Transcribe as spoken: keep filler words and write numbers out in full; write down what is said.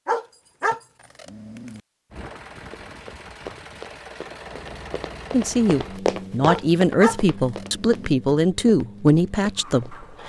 I can see you. Not even Earth people split people in two when he patched them.